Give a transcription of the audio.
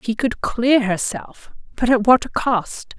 he could clear herself, but at what a cost?